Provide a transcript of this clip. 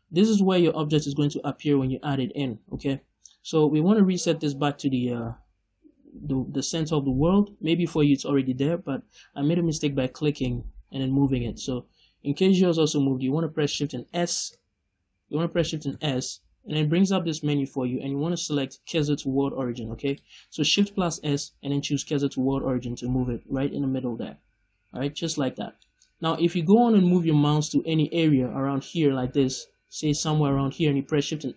this is where your object is going to appear when you add it in. Okay, so we want to reset this back to the center of the world. Maybe for you it's already there, but I made a mistake by clicking and then moving it. So in case yours also moved, you want to press Shift and S. You want to press Shift and S, and it brings up this menu for you, and you want to select Cursor to World Origin. Okay, so Shift plus S and then choose Cursor to World Origin to move it right in the middle there. All right, just like that. Now if you go on and move your mouse to any area around here like this, say somewhere around here, and you press Shift and